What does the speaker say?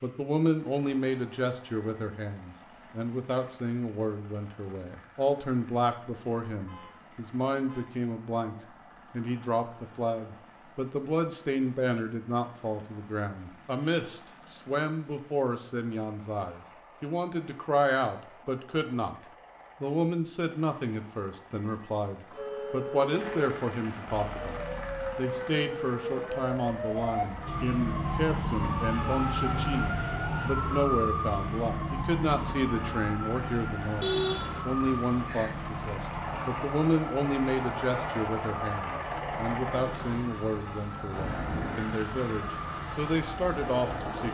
But the woman only made a gesture with her hands, and without saying a word went her way. All turned black before him. His mind became a blank, and he dropped the flag. But the blood-stained banner did not fall to the ground. A mist swam before Semyon's eyes. He wanted to cry out, but could not. The woman said nothing at first, then replied, "But what is there for him to talk about?" They stayed for a short time on the line, in Kherson and Donshchina, but nowhere found luck. He could not see the train or hear the noise. Only one thought possessed him. But the woman only made a gesture with her hands, and without saying a word went her way, in their village. So they started off to seek